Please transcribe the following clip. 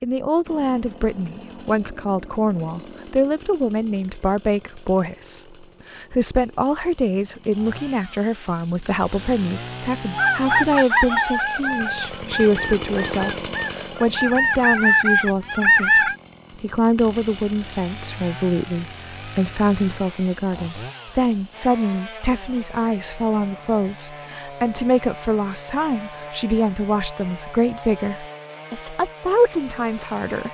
In the old land of Brittany, once called Cornwall, there lived a woman named Barbaik Bourhis, who spent all her days in looking after her farm with the help of her niece Tephany. "How could I have been so foolish?" she whispered to herself, when she went down as usual at sunset. He climbed over the wooden fence resolutely, and found himself in the garden. Then, suddenly, Tephany's eyes fell on the clothes, and to make up for lost time, she began to wash them with great vigor. "It's 1,000 times harder,"